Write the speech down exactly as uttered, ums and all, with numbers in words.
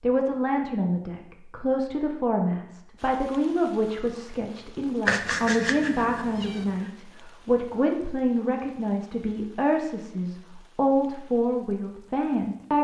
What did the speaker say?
There was a lantern on the deck, close to the foremast, by the gleam of which was sketched in black on the dim background of the night what Gwynplaine recognized to be Ursus's old four-wheeled van.